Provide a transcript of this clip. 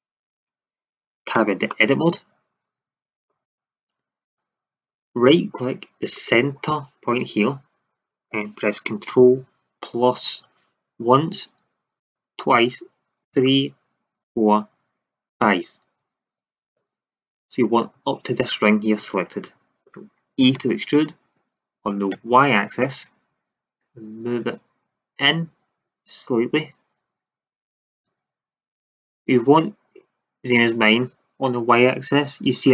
tab into edit mode, right click the center point here and press Ctrl plus once, twice, 3, 4, 5. So you want up to this ring here selected. E to extrude on the Y axis, move it in slightly. You want, same as mine, on the Y axis, you see